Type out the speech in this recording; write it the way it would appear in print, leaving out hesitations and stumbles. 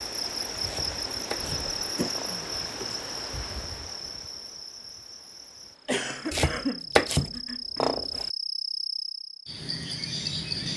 (no speech)